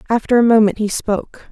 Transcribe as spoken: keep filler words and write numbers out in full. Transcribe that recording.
After a moment he spoke.